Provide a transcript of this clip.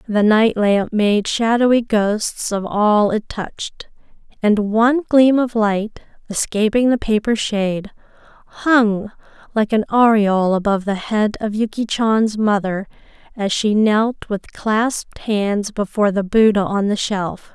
The night lamp made shadowy ghosts of all it touched, and one gleam of light, escaping the paper shade, hung like an aureole above the head of Yuki-chan's mother as she knelt with clasped hands before the Buddha on the shelf.